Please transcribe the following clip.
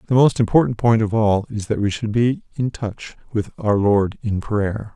The most important point of all is that we should be in touch with our Lord in prayer.